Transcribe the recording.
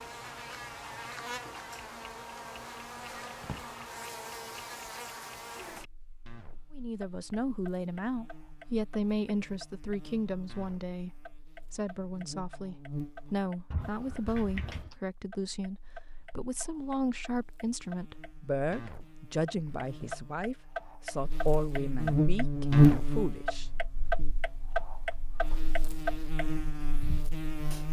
Neither of us know who laid him out. Yet they may interest the Three Kingdoms one day, said Berwin softly. No, not with a bowie, corrected Lucian, but with some long, sharp instrument. Berg, judging by his wife, thought all women weak and foolish.